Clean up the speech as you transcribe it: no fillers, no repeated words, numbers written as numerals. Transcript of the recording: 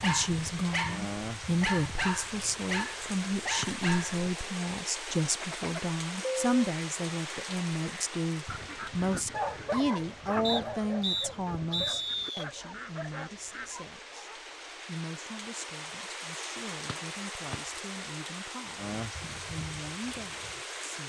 and she was gone into a peaceful sleep from which she easily passed just before dawn. Some days they let the inmates do most any old thing that's harmless. Patient and modest success. Emotional disturbance was surely given place to an even cause. In one day,